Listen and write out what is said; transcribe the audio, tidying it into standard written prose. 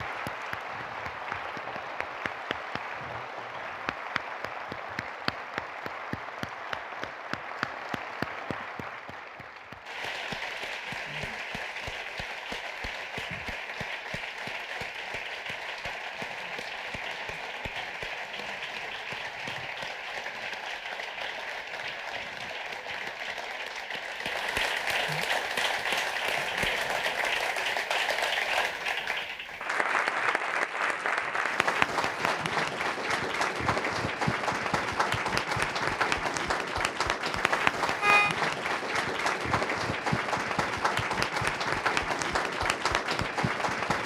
(no speech)